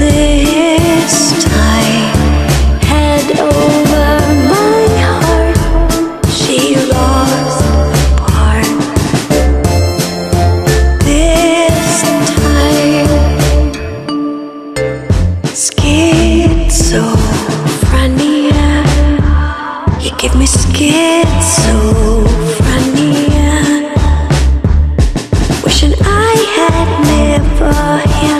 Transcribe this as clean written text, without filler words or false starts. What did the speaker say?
This time, head over my heart, she lost part. This time, schizophrenia, you give me schizophrenia, wishing I had never had.